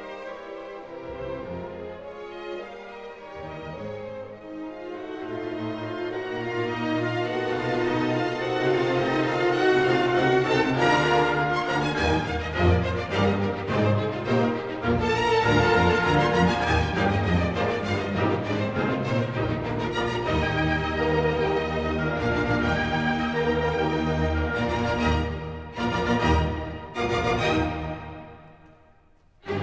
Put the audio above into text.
(no speech)